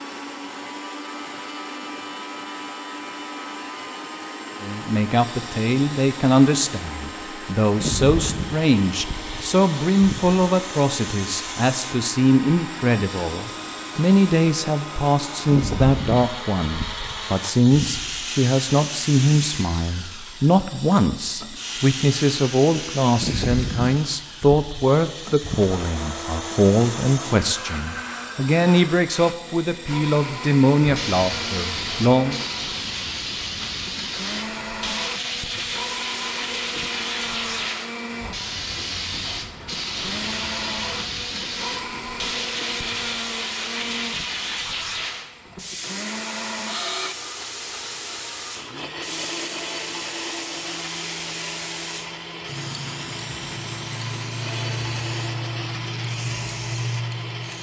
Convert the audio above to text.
Make out the tale they can understand, though so strange, so brimful of atrocities as to seem incredible. Many days have passed since that dark one, but since she has not seen him smile, not once. Witnesses of all classes and kinds, thought worth the calling, are called and questioned. Again he breaks off with a peal of demoniac laughter, long